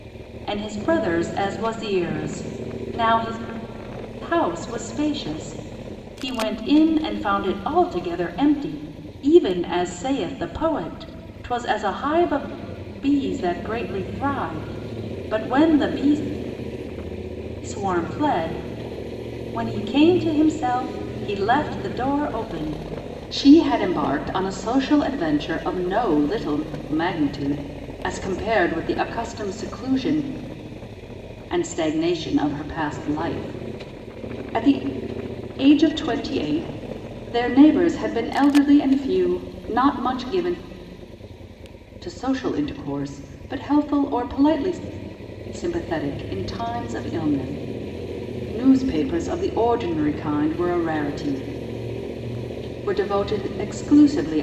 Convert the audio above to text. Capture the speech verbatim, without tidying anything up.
and his brothers as was the heirs. Now his house was spacious. He went in and found it altogether empty, even as saith the poet, 'twas as a hive of bees that greatly thrive. But when the bee swarm fled, when he came to himself, he left the door open. She had embarked on a social adventure of no little magnitude, as compared with the accustomed seclusion and stagnation of her past life. At the age of twenty-eight, their neighbors had been elderly and few, not much given to social intercourse, but helpful or politely sympathetic in times of illness. Newspapers of the ordinary kind were a rarity, were devoted exclusively